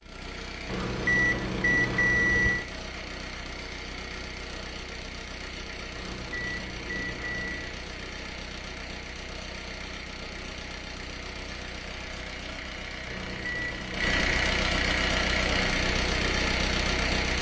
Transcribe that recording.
(no speech)